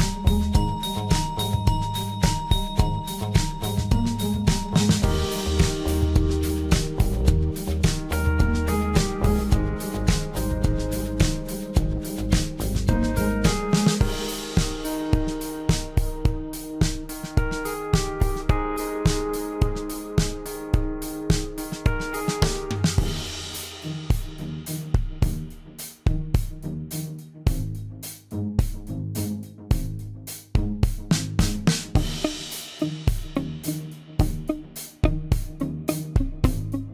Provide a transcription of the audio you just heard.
(no speech)